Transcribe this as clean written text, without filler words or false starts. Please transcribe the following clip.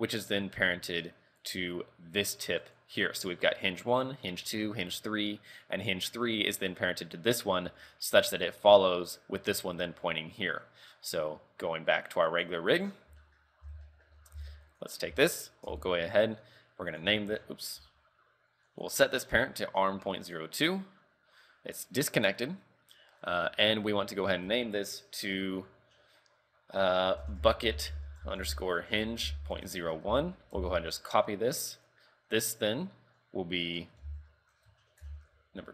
which is then parented to this tip here. So we've got hinge 1, hinge 2, hinge 3, and hinge 3 is then parented to this one such that it follows with this one then pointing here. So going back to our regular rig, let's take this, we'll go ahead, we're going to name it, we'll set this parent to arm.02, it's disconnected, and we want to go ahead and name this to bucket underscore hinge 0.01. We'll go ahead and just copy this. This then will be number